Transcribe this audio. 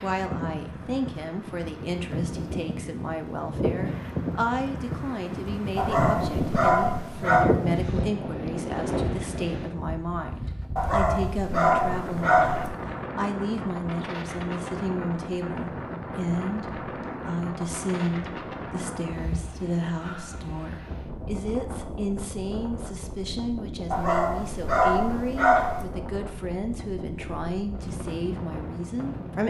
While I thank him for the interest he takes in my welfare, I decline to be made the object of any further medical inquiries as to the state of my mind. I take up my traveling bag. I leave my letters on the sitting room table, and I descend the stairs to the house door. Is it insane suspicion which has made me so angry with the good friends who have been trying to save my reason? From